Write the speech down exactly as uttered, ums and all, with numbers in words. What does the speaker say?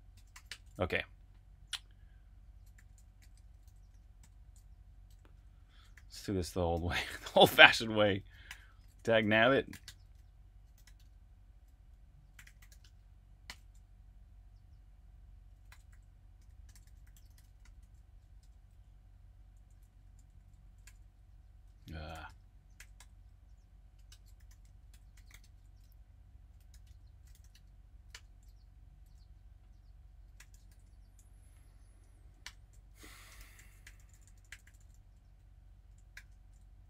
Okay. Let's do this the old way, the old-fashioned way. Dag nav it.